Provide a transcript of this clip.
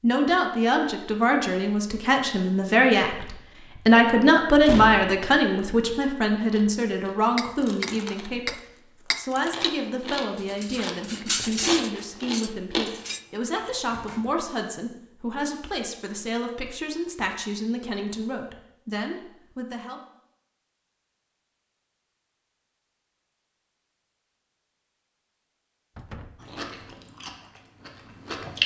No doubt the object of our journey was to catch him in the very act, and I could not but admire the cunning with which my friend had inserted a wrong clue in the evening paper, so as to give the fellow the idea that he could continue his scheme with impunity. It was at the shop of Morse Hudson, who has a place for the sale of pictures and statues in the Kennington Road. Then, with the help